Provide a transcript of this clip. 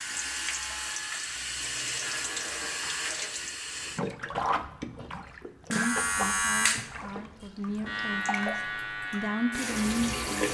Down to the knee.